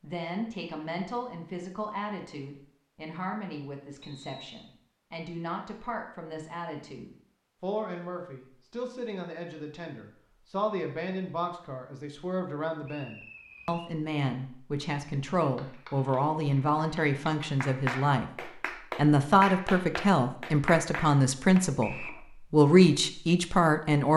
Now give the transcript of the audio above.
Then take a mental and physical attitude in harmony with this conception, and do not depart from this attitude. Fuller and Murphy, still sitting on the edge of the tender, saw the abandoned boxcar as they swerved around the bend. Health in man, which has control over all the involuntary functions of his life, and the thought of perfect health impressed upon this principle will reach each part and organ